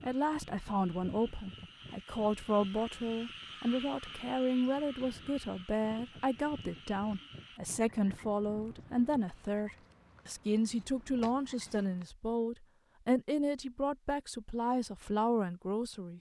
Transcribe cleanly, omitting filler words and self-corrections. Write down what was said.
At last I found one open. I called for a bottle, and without caring whether it was good or bad, I gulped it down. A second followed, and then a third. The skins he took to Launceston in his boat, and in it he brought back supplies of flour and groceries.